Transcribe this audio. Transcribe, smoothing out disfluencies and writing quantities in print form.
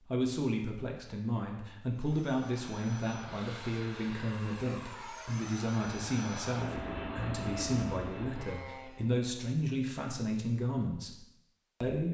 I was sorely perplexed in mind, and pulled about this way and that by the fear of incurring a debt, and the desire to see myself, and to be seen by your letter, in those strangely fascinating garments.